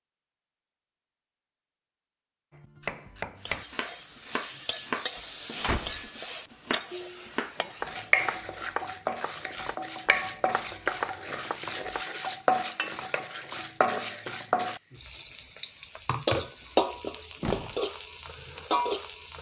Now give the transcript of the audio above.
(no speech)